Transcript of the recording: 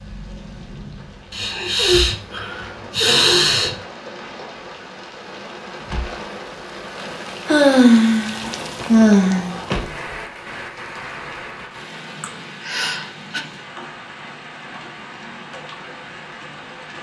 (no speech)